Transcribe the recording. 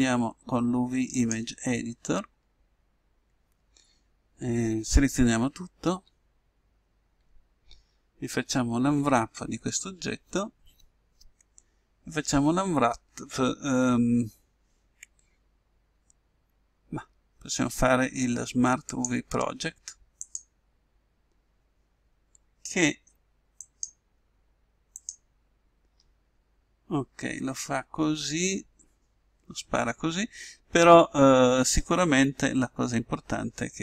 Andiamo con l'UV Image Editor, selezioniamo tutto, e facciamo un unwrap di questo oggetto e facciamo un unwrap, possiamo fare il Smart UV Project, che lo fa così, lo spara così, però sicuramente la cosa importante è che